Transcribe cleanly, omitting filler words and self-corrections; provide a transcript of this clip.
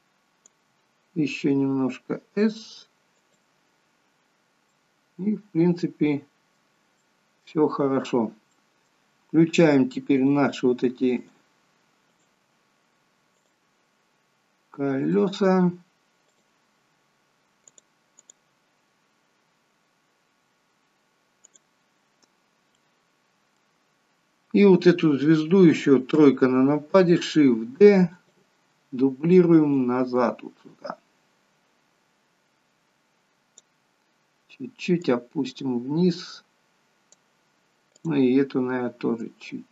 еще немножко S. И в принципе все хорошо. Включаем теперь наши вот эти колеса. И вот эту звезду еще тройка на нападе, Shift-D, дублируем назад вот сюда. Чуть-чуть опустим вниз. Ну и эту, наверное, тоже чуть-чуть.